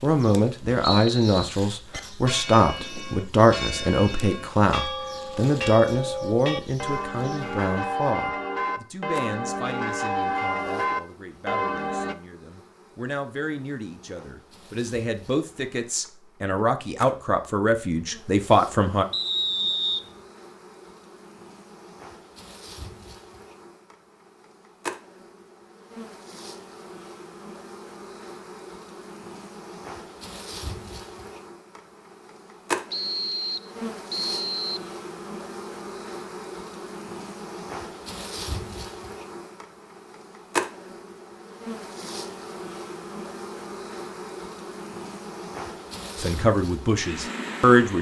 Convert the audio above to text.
For a moment, their eyes and nostrils were stopped with darkness and opaque cloud. Then the darkness warmed into a kind of brown fog. The two bands fighting this Indian combat while the great battle raged near them were now very near to each other, but as they had both thickets and a rocky outcrop for refuge, they fought from high. And covered with bushes. Courage